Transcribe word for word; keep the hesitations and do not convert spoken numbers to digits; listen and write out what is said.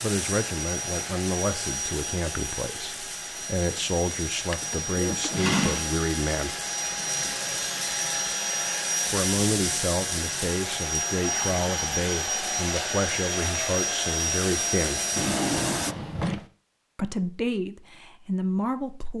But his regiment went unmolested to a camping place, and its soldiers slept the brave sleep of wearied men. For a moment he felt in the face of the great trial of a babe, and the flesh over his heart seemed very thin. But to bathe in the marble pool